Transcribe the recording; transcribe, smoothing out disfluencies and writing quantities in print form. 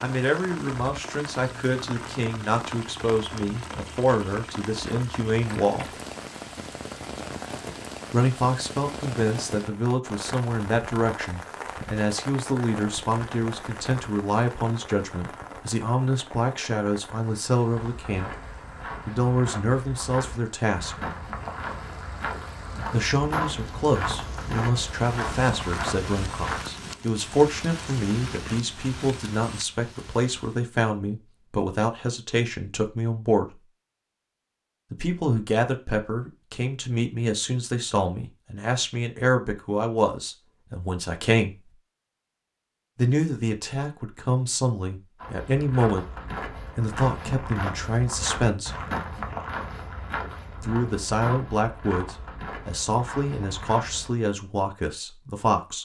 I made every remonstrance I could to the king not to expose me, a foreigner, to this inhumane wall. Running Fox felt convinced that the village was somewhere in that direction, and as he was the leader, Spotted Deer was content to rely upon his judgment. As the ominous black shadows finally settled over the camp, the Delawares nerved themselves for their task. "The Shawnees are close. We must travel faster," said Running Fox. It was fortunate for me that these people did not inspect the place where they found me, but without hesitation took me on board. The people who gathered pepper came to meet me as soon as they saw me, and asked me in Arabic who I was, and whence I came. They knew that the attack would come suddenly, at any moment, and the thought kept them in trying suspense. Through the silent black woods, as softly and as cautiously as Wakus, the fox,